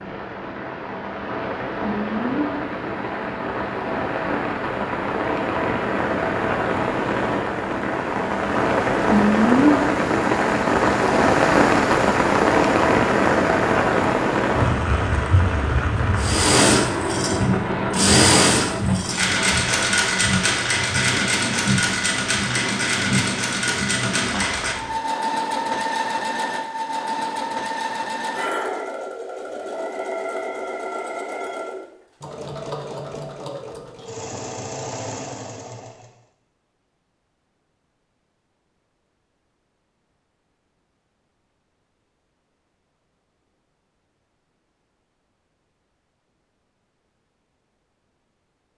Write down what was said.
(no speech)